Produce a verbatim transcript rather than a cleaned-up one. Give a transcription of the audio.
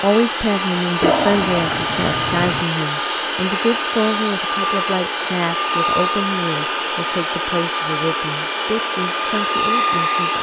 always pet him and be friendly as he said, guiding him. And a good scolding with a couple of light snaps with open ears will take the place of a whipping. Bitches twenty-eight inches